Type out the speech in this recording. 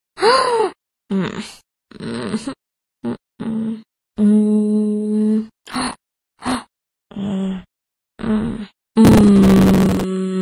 (no speech)